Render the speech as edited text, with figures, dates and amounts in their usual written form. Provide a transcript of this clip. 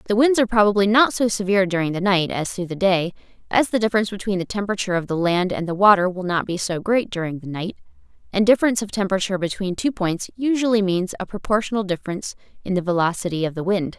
The winds are probably not so severe during the night as through the day, as the difference between the temperature of the land and the water will not be so great during the night, and difference of temperature between 2 points usually means a proportional difference in the velocity of the wind.